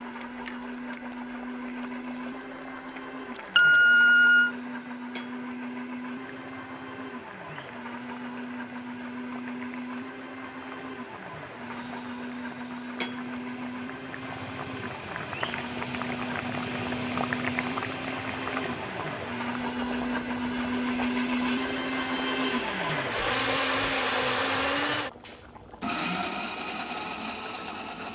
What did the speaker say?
(no speech)